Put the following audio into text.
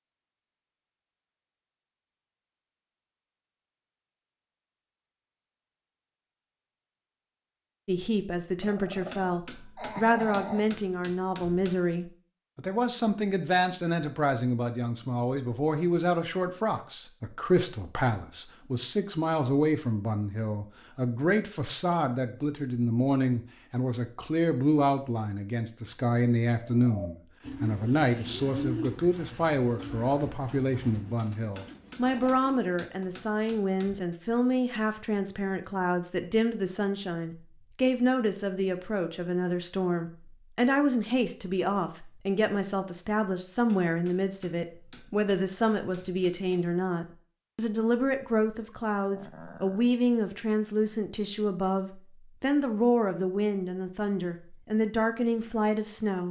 A heap as the temperature fell, rather augmenting our novel misery. But there was something advanced and enterprising about young Smallways before he was out of short frocks. The Crystal Palace was 6 miles away from Bun Hill, a great facade that glittered in the morning and was a clear blue outline against the sky in the afternoon, and of a night a source of gratuitous fireworks for all the population of Bun Hill. My barometer and the sighing winds and filmy, half-transparent clouds that dimmed the sunshine gave notice of the approach of another storm, and I was in haste to be off and get myself established somewhere in the midst of it, whether the summit was to be attained or not. It was a deliberate growth of clouds, a weaving of translucent tissue above, then the roar of the wind and the thunder, and the darkening flight of snow.